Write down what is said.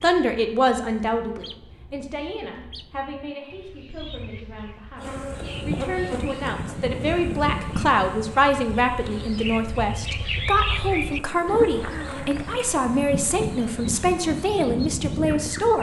Thunder it was undoubtedly, and Diana, having made a hasty pilgrimage around the house, returned to announce that a very black cloud was rising rapidly in the northwest. Got home from Carmody, and I saw Mary Sentner from Spencer Vale in Mr. Blair's store.